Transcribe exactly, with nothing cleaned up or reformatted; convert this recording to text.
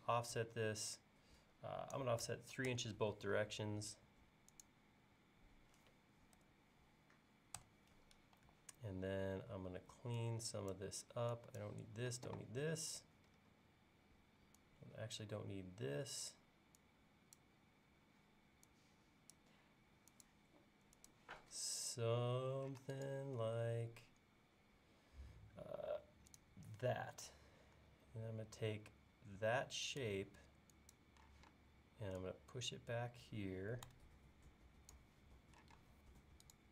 offset this. Uh, I'm going to offset three inches both directions. And then I'm going to clean some of this up. I don't need this, don't need this. I actually don't need this. Something like uh, that. And I'm going to take that shape and I'm going to push it back here.